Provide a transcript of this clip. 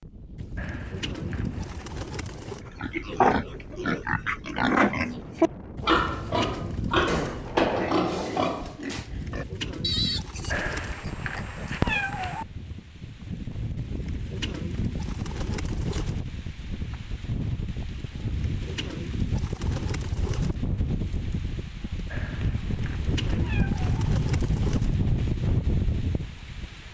(no speech)